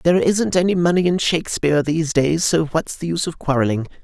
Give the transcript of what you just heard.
There isn't any money in Shakespeare these days, so what's the use of quarrelling?